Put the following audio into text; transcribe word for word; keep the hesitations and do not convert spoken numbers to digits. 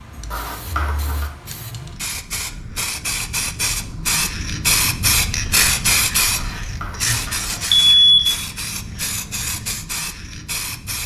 (no speech)